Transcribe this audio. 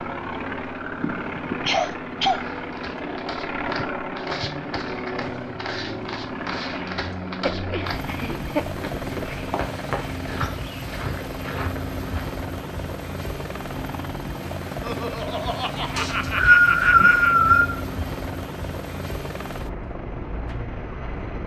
(no speech)